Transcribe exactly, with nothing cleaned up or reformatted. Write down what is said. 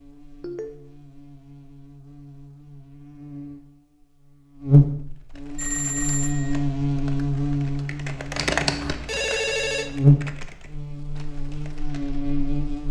(no speech)